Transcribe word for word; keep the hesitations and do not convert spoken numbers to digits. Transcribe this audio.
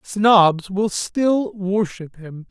snobs will still worship him